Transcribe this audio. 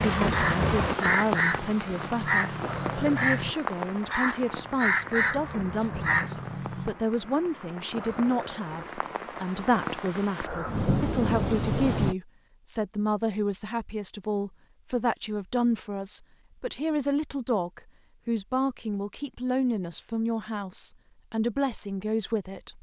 He had plenty of flour and plenty of butter, plenty of sugar and plenty of spice for a dozen dumplings, but there was one thing she did not have, and that was an apple. "This will help me to give you," said the mother, who was the happiest of all, "for that you have done for us. But here is a little dog, whose barking will keep loneliness from your house, and a blessing goes with it."